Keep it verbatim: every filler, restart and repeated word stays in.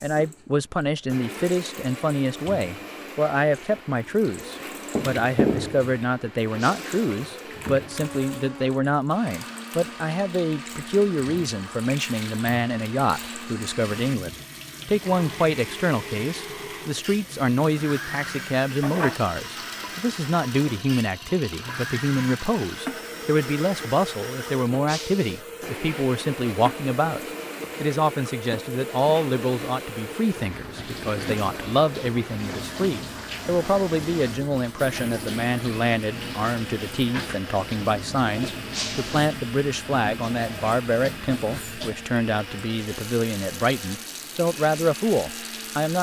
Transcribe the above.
and I was punished in the fittest and funniest way. For I have kept my truths, but I have discovered not that they were not truths, but simply that they were not mine. But I have a peculiar reason for mentioning the man in a yacht who discovered England. Take one quite external case. The streets are noisy with taxicabs and motor cars. This is not due to human activity, but to human repose. There would be less bustle if there were more activity, if people were simply walking about. It is often suggested that all liberals ought to be freethinkers, because they ought to love everything that is free. There will probably be a general impression that the man who landed, armed to the teeth and talking by signs, to plant the British flag on that barbaric temple, which turned out to be the pavilion at Brighton, felt rather a fool. I am not